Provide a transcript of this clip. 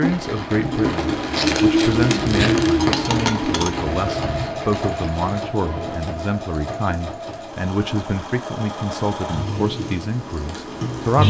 Experience of Great Britain, which presents to mankind a similar political lesson, both of the monitorial and exemplary kind, and which has been frequently consulted in the course of these inquiries, corroborates